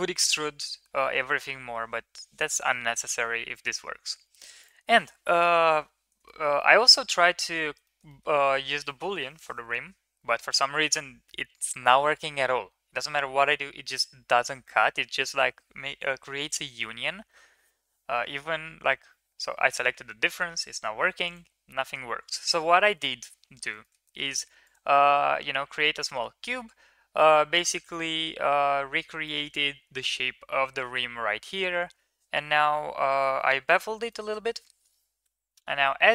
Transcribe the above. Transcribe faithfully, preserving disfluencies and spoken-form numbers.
could extrude uh, everything more, but that's unnecessary if this works. And uh, uh, I also tried to uh, use the boolean for the rim, but for some reason it's not working at all. It doesn't matter what I do, it just doesn't cut. It just like uh, creates a union. Uh, even like, so I selected the difference, it's not working, nothing works. So what I did do is, uh, you know, create a small cube, uh, basically uh, recreated the shape of the rim right here. And now uh, I beveled it a little bit. And now as